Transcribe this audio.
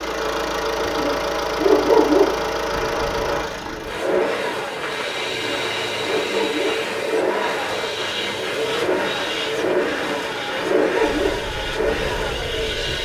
(no speech)